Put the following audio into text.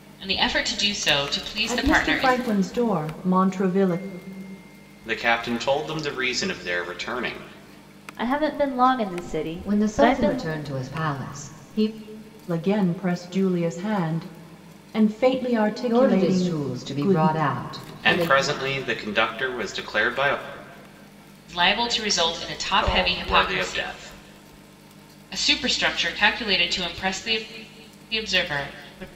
and the effort to do so to please the partner. Mr. Franklin's door, Montreville. The captain told them the reason of their returning. I haven't been long in the city. When the Sultan returned to his palace, he again pressed Julia's hand, and faintly articulating his jewels to be brought out. And presently the conductor was declared by liable to result in a top-heavy hypocrisy. Of death. A superstructure calculated to impress the observer